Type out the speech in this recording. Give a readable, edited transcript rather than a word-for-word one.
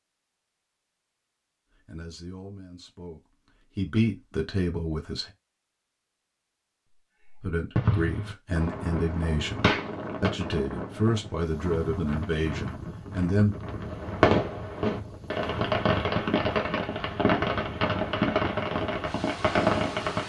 And as the old man spoke, he beat the table with his evident grief and indignation, agitated first by the dread of an invasion, and then